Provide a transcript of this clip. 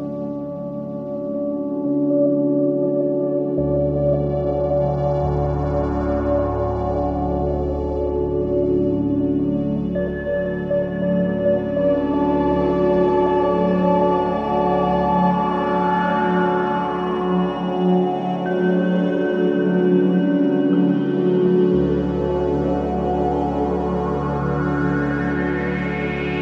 (no speech)